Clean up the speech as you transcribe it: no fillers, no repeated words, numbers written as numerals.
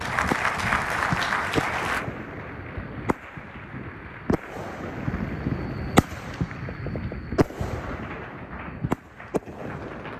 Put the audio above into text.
(no speech)